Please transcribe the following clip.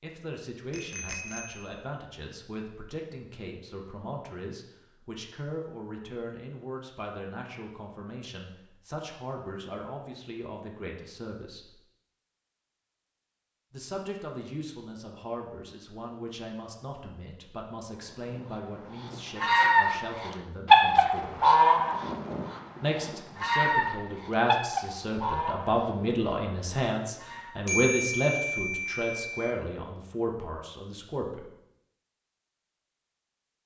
If their situation has natural advantages, with projecting capes or promontories, which curve or return inwards by their natural conformation, such harbours are obviously of the greatest service. The subject of the usefulness of harbours is one which I must not omit, but must explain by what means ships are sheltered in them from storms. Next, the serpent holder grasps the serpent above the middle in his hands, and with his left foot treads squarely on the foreparts of the scorpion.